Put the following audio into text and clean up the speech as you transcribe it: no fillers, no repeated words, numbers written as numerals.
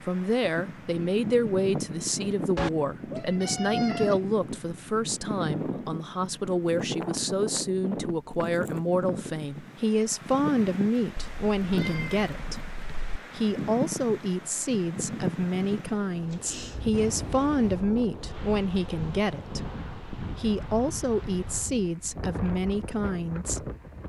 From there, they made their way to the seat of the war, and Miss Nightingale looked for the first time on the hospital where she was so soon to acquire immortal fame. He is fond of meat when he can get it. He also eats seeds of many kinds. He is fond of meat when he can get it. He also eats seeds of many kinds.